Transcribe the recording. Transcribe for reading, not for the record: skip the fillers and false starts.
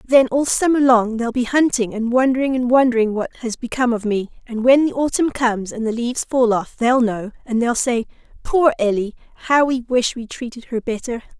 Then all summer long they'll be hunting and wondering what has become of me, and when the autumn comes and the leaves fall off, they'll know, and they'll say, 'Poor Ellie, how we wish we treated her better.'